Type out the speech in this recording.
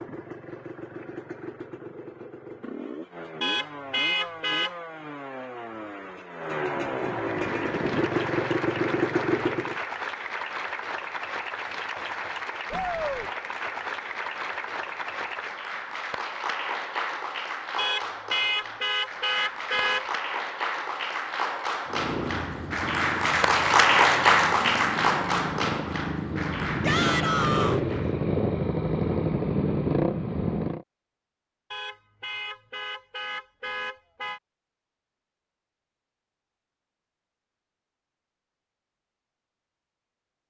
(no speech)